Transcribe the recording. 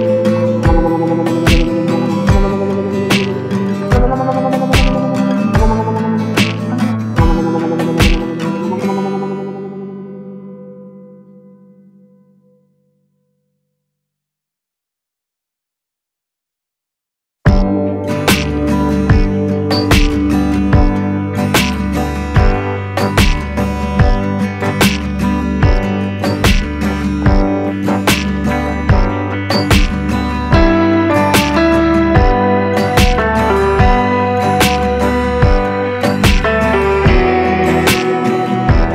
(no speech)